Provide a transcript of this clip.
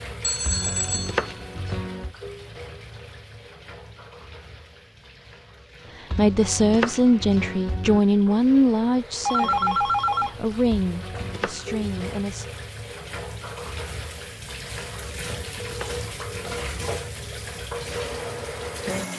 Made the serfs and gentry join in one large circle, a ring, a string, and a...